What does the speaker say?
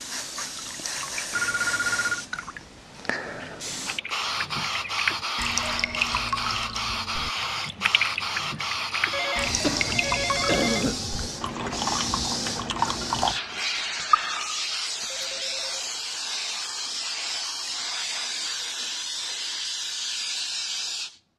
(no speech)